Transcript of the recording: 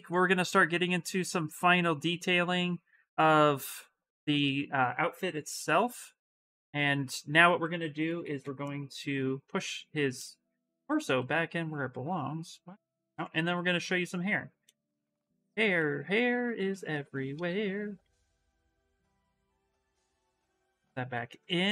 we're going to start getting into some final detailing of the outfit itself. And now what we're going to do is we're going to push his torso back in where it belongs. And then we're going to show you some hair. Hair is everywhere. That back in.